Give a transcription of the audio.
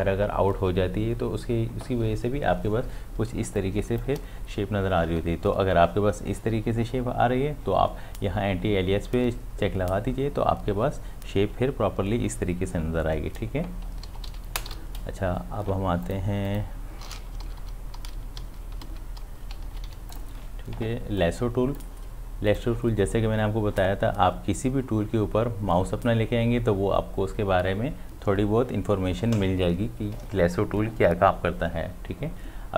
अगर आउट हो जाती है तो उसी वजह से भी आपके पास कुछ इस तरीके से फिर शेप नज़र आ रही होती है। तो अगर आपके पास इस तरीके से शेप आ रही है तो आप यहाँ एंटी एलियास पे चेक लगा दीजिए, तो आपके पास शेप फिर प्रॉपरली इस तरीके से नज़र आएगी। ठीक है, अच्छा अब हम आते हैं, ठीक है, लेसो टूल। लेसो टूल जैसे कि मैंने आपको बताया था, आप किसी भी टूल के ऊपर माउस अपना लेके आएंगे तो वो आपको उसके बारे में थोड़ी बहुत इन्फॉर्मेशन मिल जाएगी कि लेसो टूल क्या काम करता है। ठीक है,